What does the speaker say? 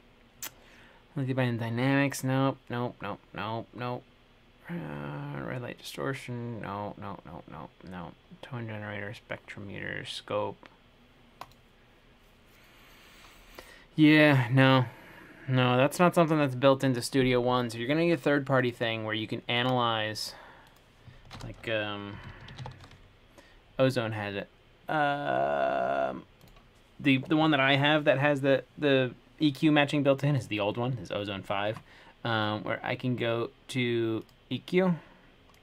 Multi-band dynamics, nope. Red light distortion, no. Tone generator, spectrometer, scope. Yeah, no, that's not something that's built into Studio One. So you're gonna need a third-party thing where you can analyze, like Ozone has it. The one that I have that has the EQ matching built in is the old one, is Ozone 5, where I can go to EQ,